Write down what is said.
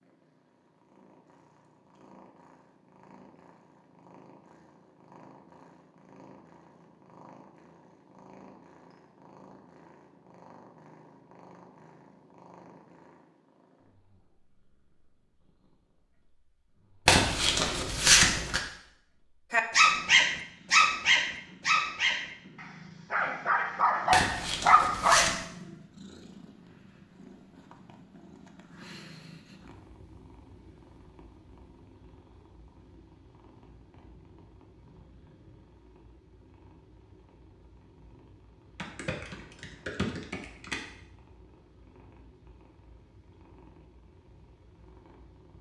(no speech)